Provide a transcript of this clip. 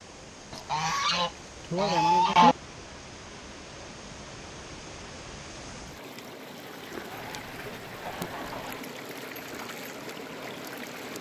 (no speech)